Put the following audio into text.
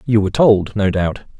You were told, no doubt.